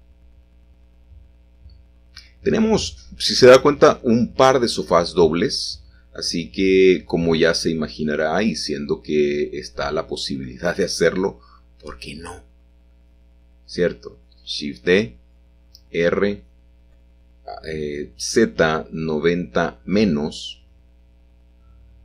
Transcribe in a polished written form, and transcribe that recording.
Tenemos, si se da cuenta, un par de sofás dobles, así que como ya se imaginará, y siendo que está la posibilidad de hacerlo, ¿por qué no? ¿Cierto? Shift D, R, Z90 menos,